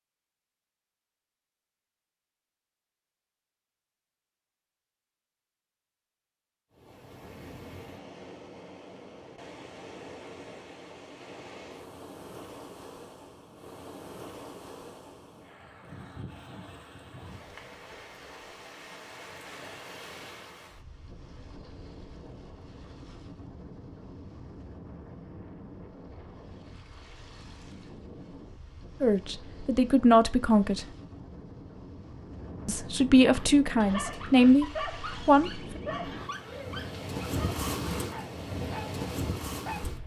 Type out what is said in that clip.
Urge that they could not be conquered. This should be of two kinds, namely, one